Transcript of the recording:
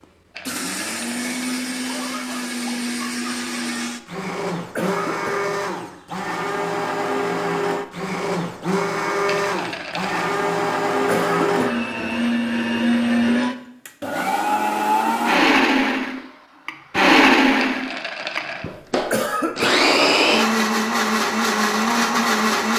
(no speech)